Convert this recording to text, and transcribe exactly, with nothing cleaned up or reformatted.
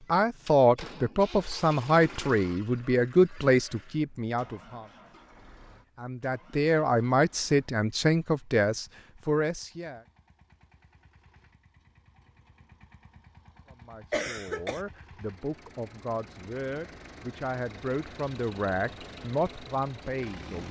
I thought the top of some high tree would be a good place to keep me out of harm, and that there I might sit and think of death, for as yet from my store the book of God's word, which I had brought from the wreck, not one page of